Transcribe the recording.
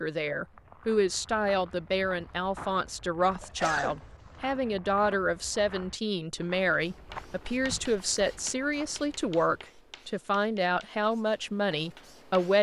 there, who is styled the Baron Alphonse de Rothschild, having a daughter of 17 to marry, appears to have set seriously to work to find out how much money a wedding